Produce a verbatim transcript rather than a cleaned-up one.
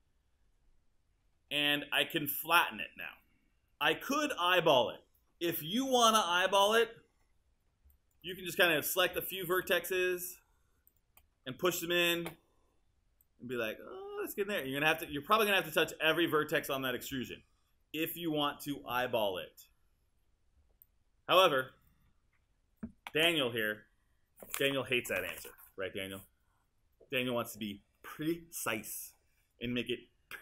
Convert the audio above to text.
And I can flatten it now. I could eyeball it. If you want to eyeball it, you can just kind of select a few vertexes and push them in and be like, oh, let's get in there. You're gonna have to, you're probably gonna have to touch every vertex on that extrusion if you want to eyeball it. However, Daniel here, Daniel hates that answer, right, Daniel? Daniel wants to be precise and make it